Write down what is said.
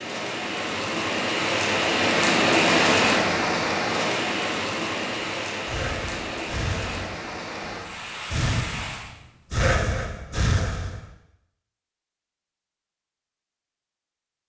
(no speech)